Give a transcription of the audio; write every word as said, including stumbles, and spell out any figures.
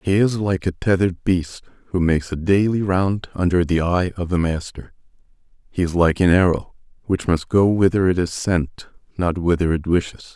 He is like a tethered beast who makes a daily round under the eye of the master. He is like an arrow, which must go whither it is sent, not whither it wishes.